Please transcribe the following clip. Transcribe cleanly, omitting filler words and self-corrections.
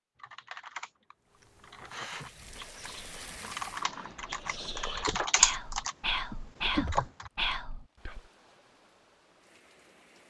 (no speech)